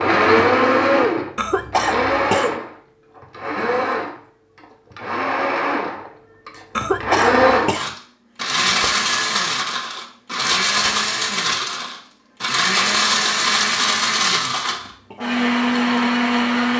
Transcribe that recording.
(no speech)